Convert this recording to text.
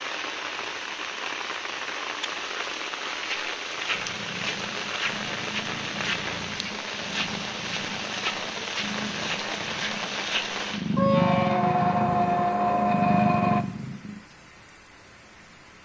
(no speech)